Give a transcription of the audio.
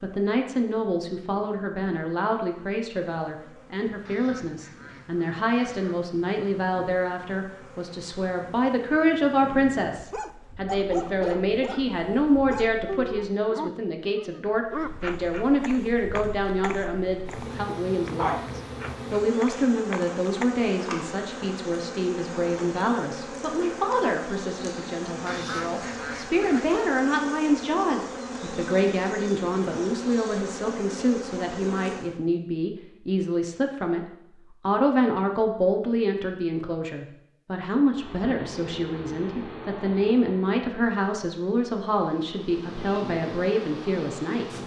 But the knights and nobles who followed her banner loudly praised her valor and her fearlessness, and their highest and most knightly vow thereafter was to swear by the courage of our princess. Had they been fairly mated, he had no more dared to put his nose within the gates of Dort than dare one of you here to go down yonder amid Count William's lords. But we must remember that those were days when such feats were esteemed as brave and valorous. But my father, persisted the gentle-hearted girl, spear and banner are not lion's jaws. With the grey gabardine drawn but loosely over his silken suit so that he might, if need be, easily slip from it, Otto van Arkel boldly entered the enclosure. But how much better, so she reasoned, that the name and might of her house as rulers of Holland should be upheld by a brave and fearless knight.